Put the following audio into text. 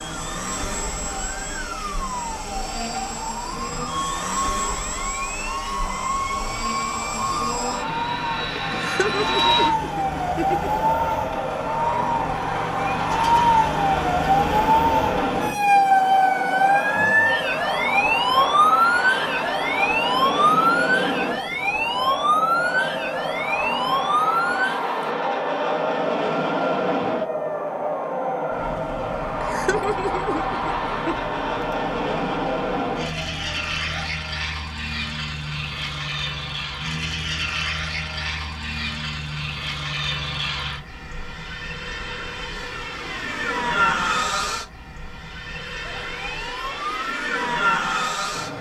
(no speech)